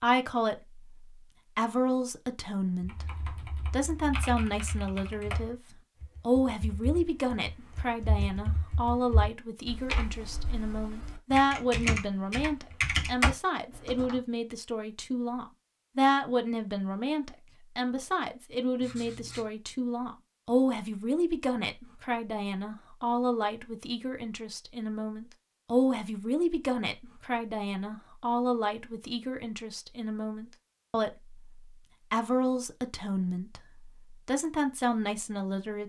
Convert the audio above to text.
I call it Averil's Atonement. Doesn't that sound nice and alliterative? Oh, have you really begun it? Cried Diana, all alight with eager interest in a moment. That wouldn't have been romantic. And besides, it would have made the story too long. That wouldn't have been romantic. And besides, it would have made the story too long. Oh, have you really begun it? Cried Diana, all alight with eager interest in a moment. Oh, have you really begun it? Cried Diana, all alight with eager interest in a moment. Call it Averil's Atonement. Doesn't that sound nice and alliterative?